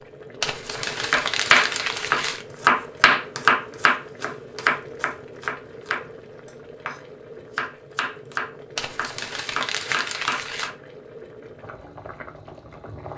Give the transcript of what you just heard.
(no speech)